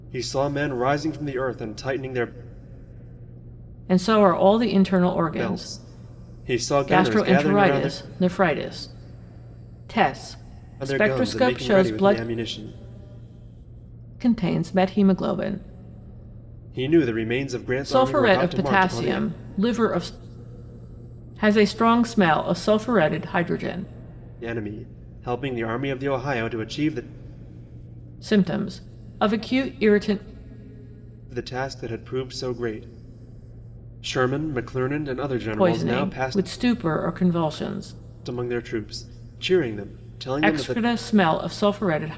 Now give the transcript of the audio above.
He saw men rising from the earth and tightening their... And so are all the internal organs. Belts. He saw gastroenteritis, nephritis. Tests. Spectroscope shows blood ammunition contains methemoglobin. He knew the remains of Grant's sulfuret of potassium, liver of... has a strong smell of sulfuretted hydrogen. The enemy, helping the Army of the Ohio to achieve the... symptoms of acute irritant... the task that had proved so great. Sherman, McClernand, and other generals now passed with stupor or convulsions among their troops, cheering them, telling them that the smell of sulfuretted